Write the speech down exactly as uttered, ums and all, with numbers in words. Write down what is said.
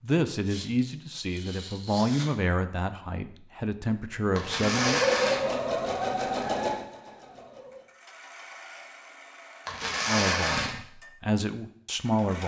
This, it is easy to see that if a volume of air at that height had a temperature of seventy smaller volume, as it smaller volume.